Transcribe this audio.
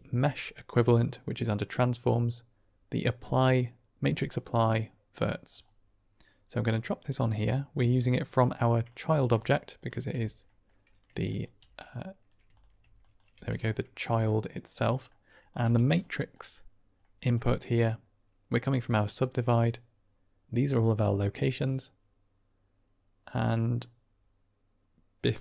mesh equivalent, which is under transforms, the apply, matrix apply verts. So I'm going to drop this on here. We're using it from our child object because it is the, there we go, the child itself. And the matrix input here, we're coming from our subdivide. These are all of our locations. And